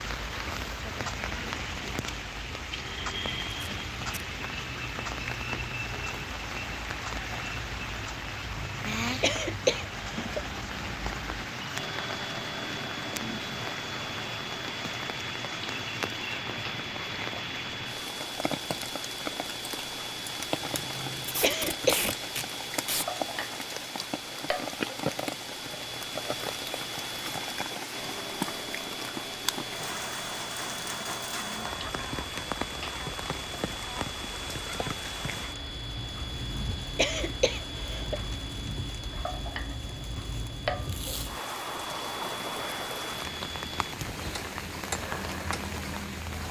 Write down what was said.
(no speech)